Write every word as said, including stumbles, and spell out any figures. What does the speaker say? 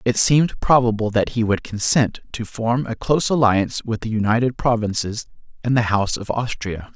it seemed probable that he would consent to form a close alliance with the United Provinces and the House of Austria.